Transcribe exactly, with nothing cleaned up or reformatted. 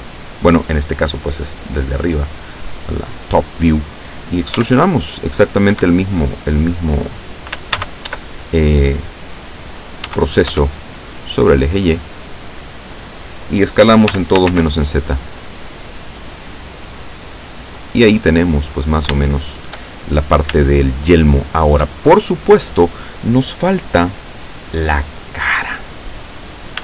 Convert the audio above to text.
Bueno, en este caso pues es desde arriba, a la top view, y extrusionamos exactamente el mismo, el mismo eh, proceso sobre el eje Y, y escalamos en todos menos en Z. Y ahí tenemos pues más o menos la parte del yelmo. Ahora, por supuesto, nos falta la cara.